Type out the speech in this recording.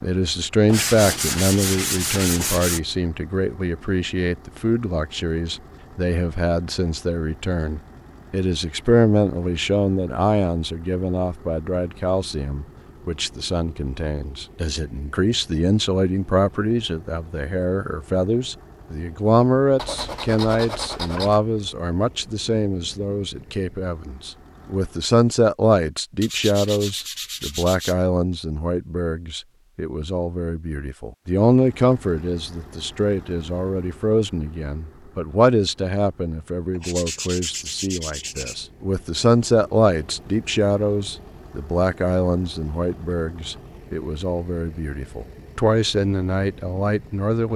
It is a strange fact that none of the returning parties seem to greatly appreciate the food luxuries they have had since their return. It is experimentally shown that ions are given off by dried calcium, which the sun contains. Does it increase the insulating properties of the hair or feathers? The agglomerates, kenytes, and lavas are much the same as those at Cape Evans. With the sunset lights, deep shadows, the black islands and white bergs, it was all very beautiful. The only comfort is that the strait is already frozen again. But what is to happen if every blow clears the sea like this? With the sunset lights, deep shadows, the black islands and white bergs, it was all very beautiful. Twice in the night, a light northerly